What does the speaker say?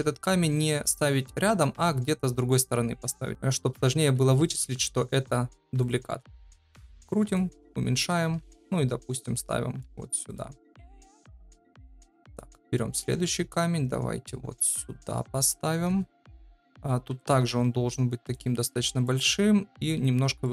этот камень не ставить рядом, а где-то с другой стороны поставить, чтобы сложнее было вычислить, что это дубликат. Крутим, уменьшаем, ну и, допустим, ставим вот сюда. Так, берем следующий камень, давайте вот сюда поставим. Тут также он должен быть таким достаточно большим и немножко